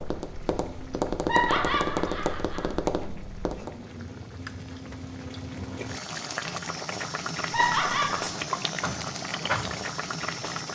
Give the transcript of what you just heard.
(no speech)